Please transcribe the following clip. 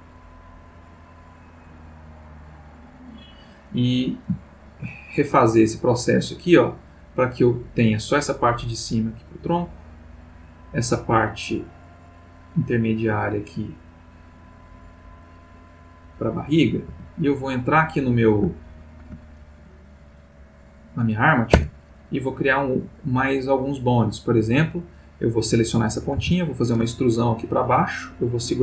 E refazer esse processo aqui, ó, para que eu tenha só essa parte de cima aqui para o tronco, essa parte intermediária aqui para a barriga, e eu vou entrar aqui na minha Armature e vou criar mais alguns bones. Por exemplo, eu vou selecionar essa pontinha, vou fazer uma extrusão aqui para baixo, eu vou segurar